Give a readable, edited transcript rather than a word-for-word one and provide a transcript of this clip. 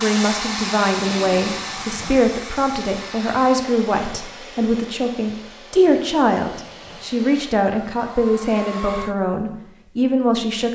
Marguerite must have divined in a way the spirit that prompted it, for her eyes grew wet, and with a choking "Dear child!" she reached out and caught Billy's hand in both her own, even while she shook